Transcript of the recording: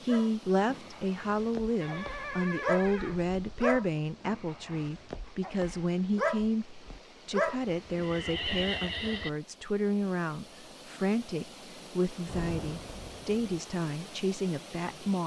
He left a hollow limb on the old red pearmain apple tree because when he came to cut it, there was a pair of bluebirds twittering around, frantic with anxiety. Stayed his time chasing a fat moth.